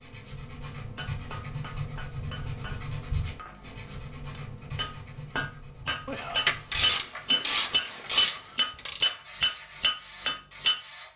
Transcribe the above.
Well,